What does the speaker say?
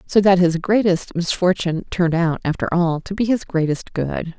so that his greatest misfortune turned out, after all, to be his greatest good.